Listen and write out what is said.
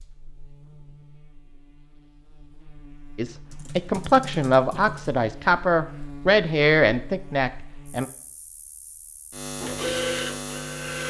A complexion of oxidized copper, red hair and thick neck, and